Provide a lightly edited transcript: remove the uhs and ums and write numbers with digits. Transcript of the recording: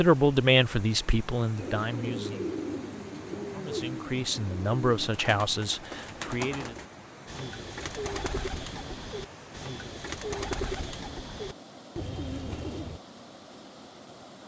considerable demand for these people in the dime museum. The enormous increase in the number of such houses created